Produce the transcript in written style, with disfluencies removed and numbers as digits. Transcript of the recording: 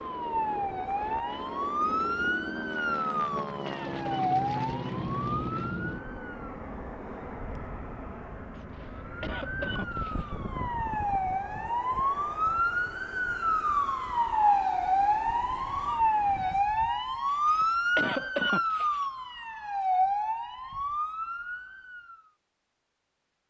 (no speech)